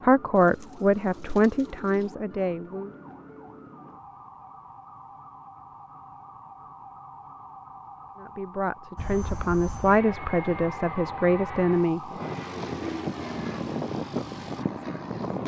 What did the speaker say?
Harcourt would have 20 times a day wounded. Not be brought to trench upon the slightest prejudice of his greatest enemy.